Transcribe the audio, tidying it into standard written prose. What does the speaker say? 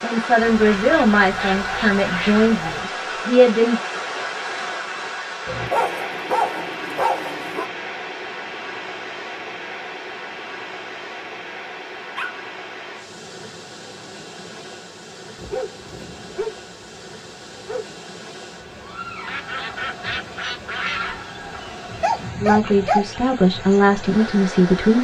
In southern Brazil, my friend Kermit joined me. He had been likely to establish a lasting intimacy between